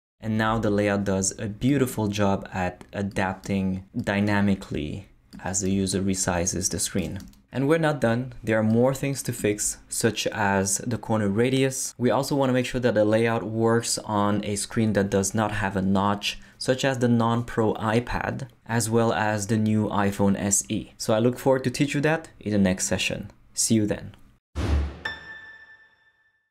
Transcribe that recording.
And now the layout does a beautiful job at adapting dynamically as the user resizes the screen. And we're not done. There are more things to fix, such as the corner radius. We also want to make sure that the layout works on a screen that does not have a notch, such as the non-Pro iPad, as well as the new iPhone SE. So I look forward to teach you that in the next session. See you then.